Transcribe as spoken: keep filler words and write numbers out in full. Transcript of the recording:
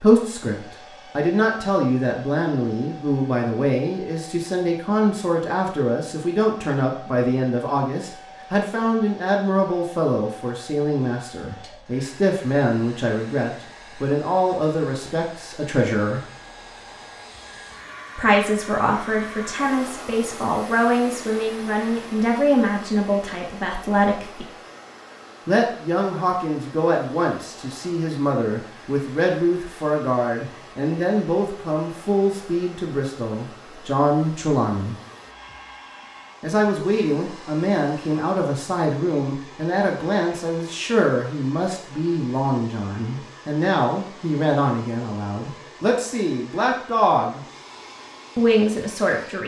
Postscript. I did not tell you that Blamley, who, by the way, is to send a consort after us if we don't turn up by the end of August, had found an admirable fellow for sailing master, a stiff man which I regret, but in all other respects a treasurer. Prizes were offered for tennis, baseball, rowing, swimming, running, and every imaginable type of athletic feat. Let young Hawkins go at once to see his mother, with Redruth for a guard, and then both come full speed to Bristol. John Trelawney. As I was waiting, a man came out of a side room, and at a glance I was sure he must be Long John. And now, he read on again aloud. Let's see, Black Dog. Wings in a sort of dream.